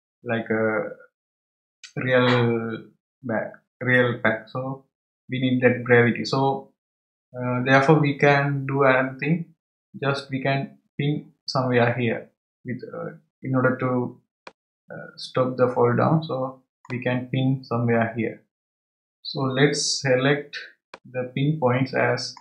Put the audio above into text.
like a real pet. So we need that gravity. So therefore we can do another thing. Just we can pin somewhere here with in order to stop the fall down. So we can pin somewhere here. So let's select the pin points as